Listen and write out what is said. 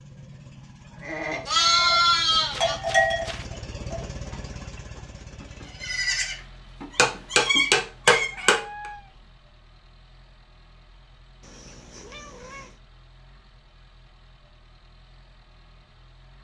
(no speech)